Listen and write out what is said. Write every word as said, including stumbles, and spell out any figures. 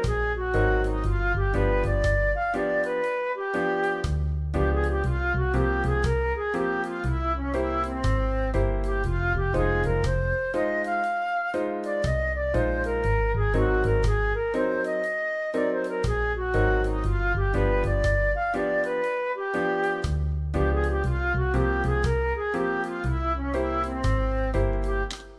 (no speech)